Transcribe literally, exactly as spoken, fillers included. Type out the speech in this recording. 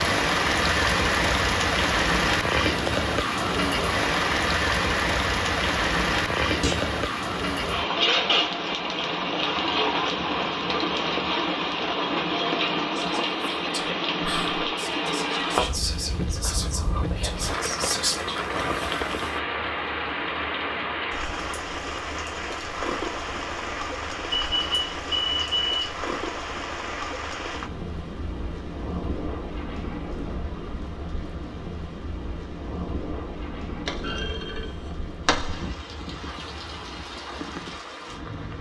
(no speech)